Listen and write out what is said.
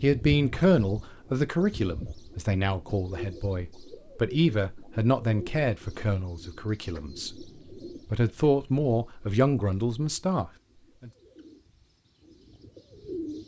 He had been colonel of the curriculum, as they now call the head boy, but Eva had not then cared for colonels of curriculums, but had thought more of young Grundle's moustache.